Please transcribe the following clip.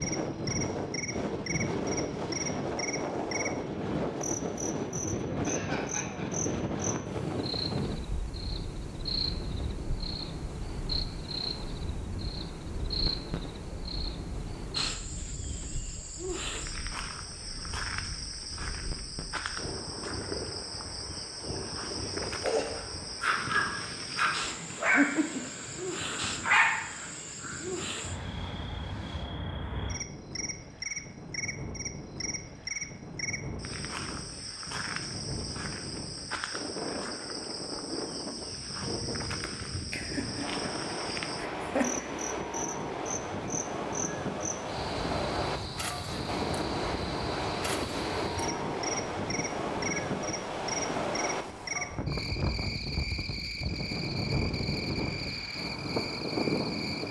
(no speech)